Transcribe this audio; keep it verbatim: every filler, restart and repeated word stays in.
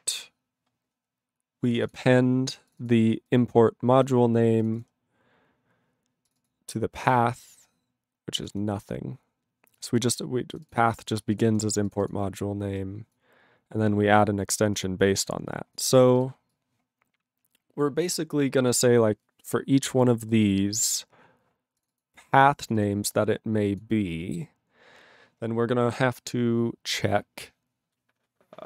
we append the import module name to the path, which is nothing. So we just, we, path just begins as import module name, and then we add an extension based on that. So we're basically going to say, like, for each one of these path names that it may be, then we're going to have to check